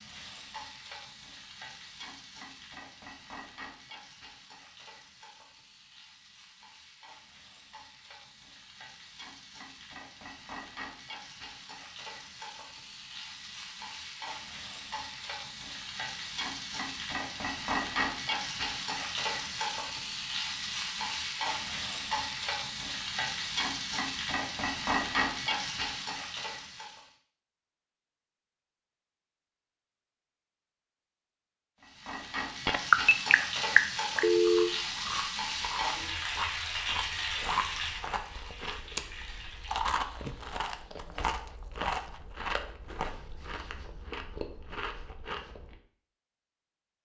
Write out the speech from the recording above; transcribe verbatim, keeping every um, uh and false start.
(no speech)